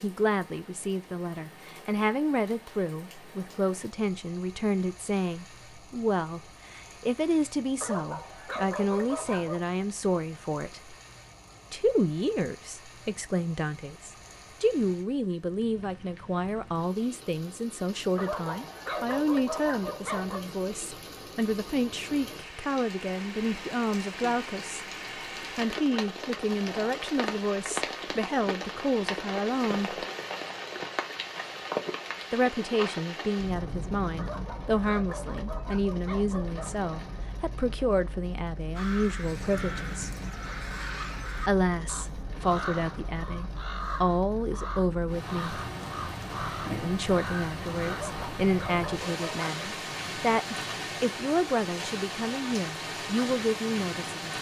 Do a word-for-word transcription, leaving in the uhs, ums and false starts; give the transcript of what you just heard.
He gladly received the letter, and having read it through with close attention, returned it, saying, "Well, if it is to be so, I can only say that I am sorry for it." "Two years!" exclaimed Dantes. "Do you really believe I can acquire all these things in so short a time?" I only turned at the sound of the voice, and with a faint shriek cowered again beneath the arms of Glaucus. And he, looking in the direction of the voice, beheld the cause of her alarm. The reputation of being out of his mind, though harmlessly, and even amusingly so, had procured for the Abbé unusual privileges. "Alas," faltered out the Abbé, "all is over with me." And shortly afterwards, in an agitated manner, "that if your brother should be coming here, you will give me notice of it."